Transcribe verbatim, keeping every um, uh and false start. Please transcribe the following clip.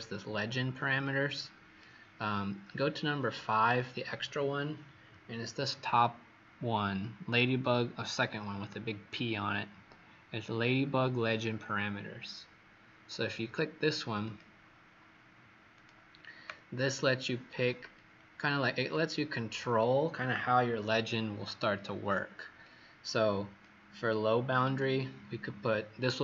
the legend parameters. Um, go to number five, the extra one, and it's this top one, Ladybug, a second one with a big P on it. It's Ladybug legend parameters. So if you click this one, this lets you pick kind of like, it lets you control kind of how your legend will start to work. So for low boundary, we could put, this will